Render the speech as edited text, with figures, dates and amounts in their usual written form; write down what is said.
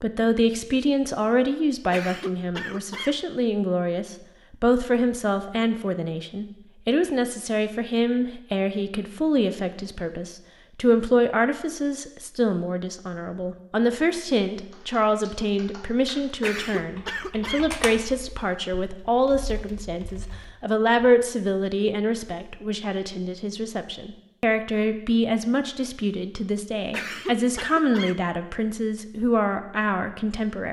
But though the expedients already used by Buckingham were sufficiently inglorious, both for himself and for the nation, it was necessary for him, ere he could fully effect his purpose, to employ artifices still more dishonorable. On the first hint, Charles obtained permission to return, and Philip graced his departure with all the circumstances of elaborate civility and respect which had attended his reception. Character be as much disputed to this day as is commonly that of princes who are our contemporaries.